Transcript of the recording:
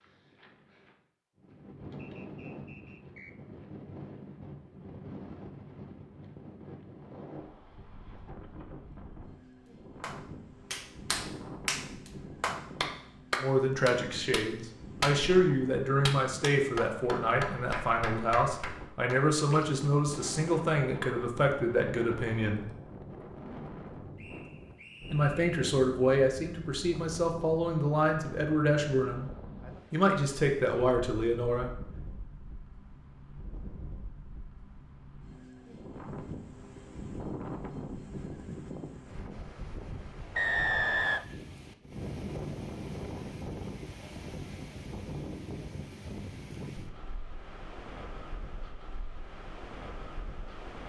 More than tragic shades. I assure you that during my stay for that fortnight in that fine old house, I never so much as noticed a single thing that could have affected that good opinion. In my fainter sort of way, I seem to perceive myself following the lines of Edward Ashburnham. You might just take that wire to Leonora.